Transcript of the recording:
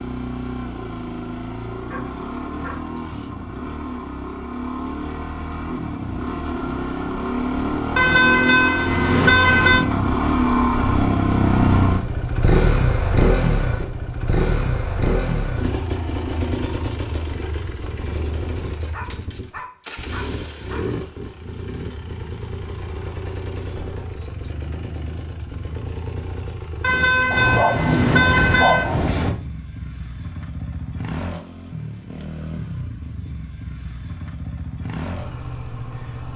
(no speech)